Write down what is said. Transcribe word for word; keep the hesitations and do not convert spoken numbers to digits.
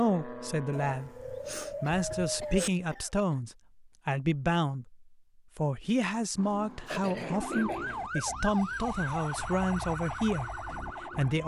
"No," said the lad. "Master's picking up stones, I'll be bound, for he has marked how often this Tom Totherhouse runs over here, and they